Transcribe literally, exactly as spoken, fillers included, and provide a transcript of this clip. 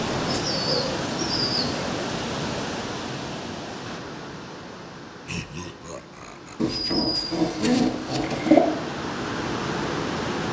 (no speech)